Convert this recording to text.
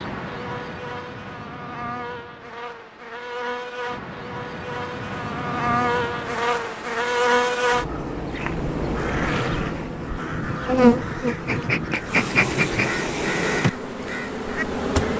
(no speech)